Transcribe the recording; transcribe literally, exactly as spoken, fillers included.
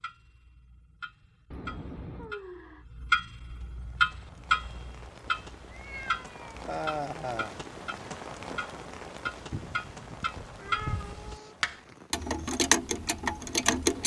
Ah.